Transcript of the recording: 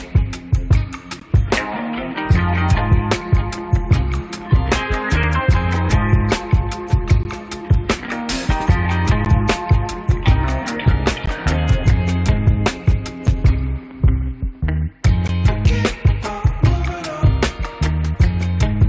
(no speech)